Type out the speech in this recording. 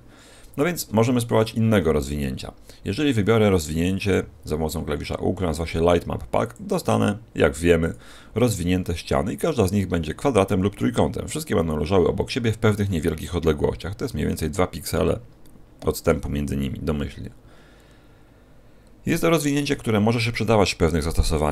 No więc możemy spróbować innego rozwinięcia. Jeżeli wybiorę rozwinięcie za pomocą klawisza U, które nazywa się Lightmap Pack, dostanę, jak wiemy, rozwinięte ściany i każda z nich będzie kwadratem lub trójkątem. Wszystkie będą leżały obok siebie w pewnych niewielkich odległościach. To jest mniej więcej 2 piksele odstępu między nimi, domyślnie. Jest to rozwinięcie, które może się przydawać w pewnych zastosowaniach.